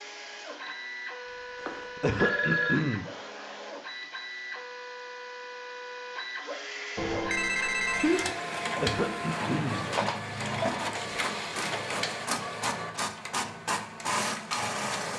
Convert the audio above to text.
(no speech)